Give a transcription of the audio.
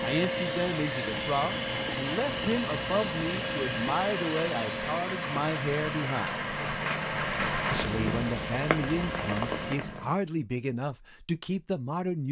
I emptied them into the trough and left him above me to admire the way I parted my hair behind. Especially when the family income is hardly big enough to keep the modern